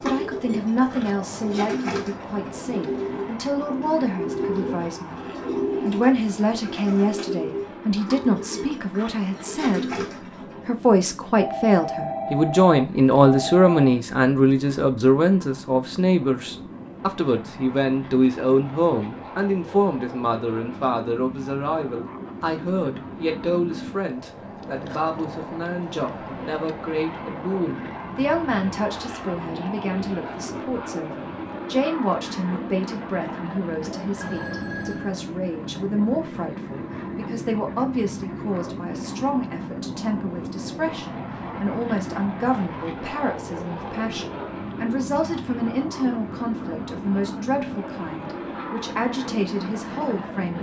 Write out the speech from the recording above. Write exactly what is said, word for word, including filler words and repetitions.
But I could think of nothing else so likely to be quite safe until Lord Walderhurst could advise me. And when his letter came yesterday, and he did not speak of what I had said..." Her voice quite failed her. "He would join in all the ceremonies and religious observances of his neighbors. Afterwards he went to his own home and informed his mother and father of his arrival. I heard he had told his friends that the Babus of Nayanjore never craved a boon." The young man touched his forehead and began to look for supports over. Jane watched him with bated breath when he rose to his feet. Suppressed rage were the more frightful because they were obviously caused by a strong effort to temper with discretion an almost ungovernable paroxysm of passion, and resulted from an internal conflict of the most dreadful kind which agitated his whole frame